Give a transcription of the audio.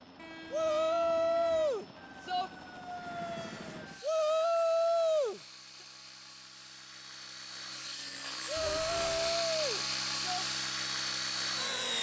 Woo! So woo! Woo! So